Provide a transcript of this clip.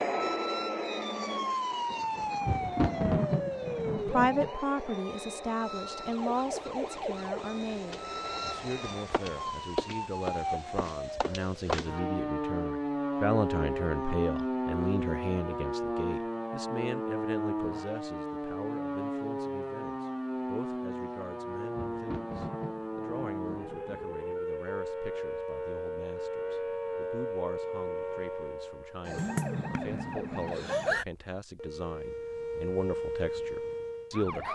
Private property is established and laws for its care are made. Monsieur de Morcerf has received a letter from Franz announcing his immediate return. Valentine turned pale and leaned her hand against the gate. This man evidently possesses the power of influencing events, both as regards men and things. The drawing rooms were decorated with the rarest pictures by the old masters. The boudoirs hung with draperies from China, fanciful colors, fantastic design, and wonderful texture. Sealed